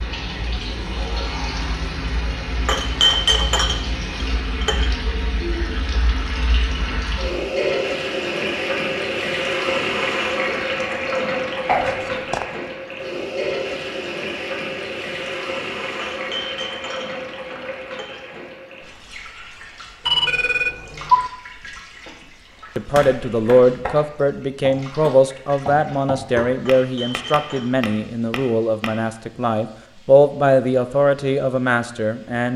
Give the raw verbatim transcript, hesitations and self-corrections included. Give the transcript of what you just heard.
Departed to the Lord, Cuthbert became provost of that monastery, where he instructed many in the rule of monastic life, both by the authority of a master and